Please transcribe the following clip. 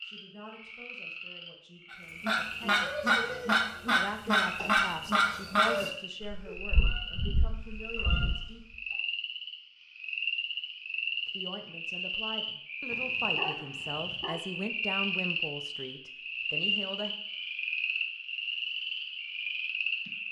She did not expose us during what she termed the but after that passed, she called us to share her work and become familiar with its deep the ointments and apply them. A little fight with himself as he went down Wimpole Street. Then he hailed a